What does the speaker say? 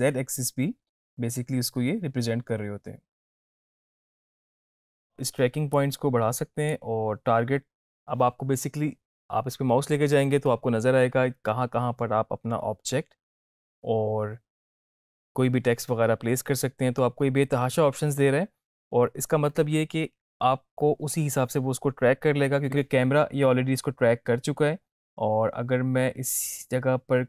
z axis भी basically इसको ये रिप्रेजेंट कर रहे होते हैं। इस ट्रैकिंग पॉइंट्स को बढ़ा सकते हैं और टारगेट, अब आपको बेसिकली आप इस पर माउस लेके जाएंगे तो आपको नज़र आएगा कहाँ कहाँ पर आप अपना ऑब्जेक्ट और कोई भी टेक्स्ट वगैरह प्लेस कर सकते हैं। तो आपको ये बेतहाशा ऑप्शंस दे रहा है और इसका मतलब ये है कि आपको उसी हिसाब से वो उसको ट्रैक कर लेगा, क्योंकि कैमरा ये ऑलरेडी इसको ट्रैक कर चुका है। और अगर मैं इस जगह पर